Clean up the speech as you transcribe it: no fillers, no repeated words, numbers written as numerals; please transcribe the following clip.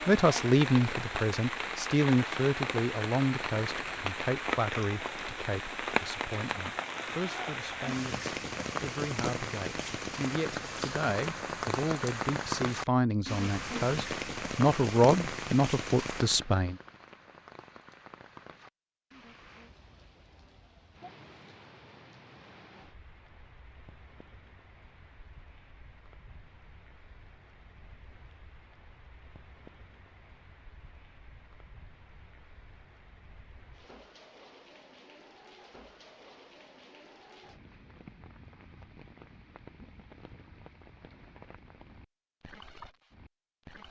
Let us leave him for the present, stealing furtively along the coast from Cape Flattery to Cape Disappointment. First for the Spaniards at every harbour gate, and yet today, with all their deep sea findings on that coast, not a rod, not a foot to Spain.